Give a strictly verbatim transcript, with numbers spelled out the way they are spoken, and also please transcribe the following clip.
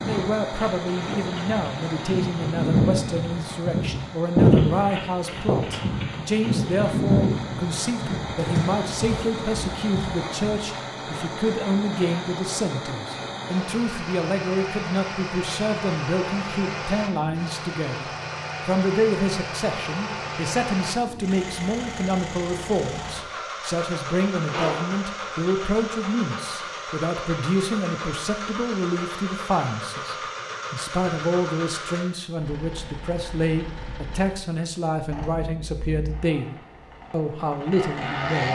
may well probably even now meditating another Western insurrection or another Rye House plot. James therefore conceived that he might safely persecute the Church if he could only gain the dissenters. In truth, the allegory could not be preserved and broken through ten lines together. From the day of his accession, he set himself to make small economical reforms, such as bring on the government the reproach of meanness, without producing any perceptible relief to the finances. In spite of all the restraints under which the press lay, attacks on his life and writings appeared daily. Oh, how little he knew